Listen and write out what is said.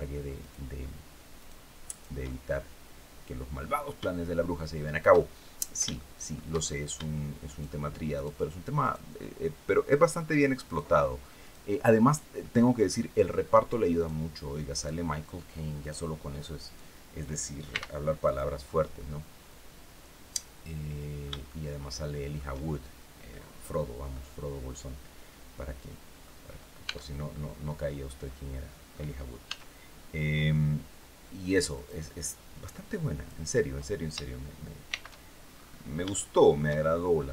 de evitar que los malvados planes de la bruja se lleven a cabo. Sí, lo sé, es un tema trillado, pero es un tema, pero es bastante bien explotado. Además, tengo que decir, el reparto le ayuda mucho. Oiga, sale Michael Caine, ya solo con eso es decir, hablar palabras fuertes, ¿no? Y además sale Elijah Wood, Frodo Bolsón, por si no caía usted quién era Elijah Wood. Y eso, es bastante buena, en serio, me gustó, me agradó la